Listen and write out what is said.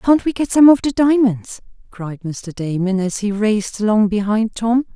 "Can't we get some of the diamonds?" cried Mr. Damon as he raced along behind Tom.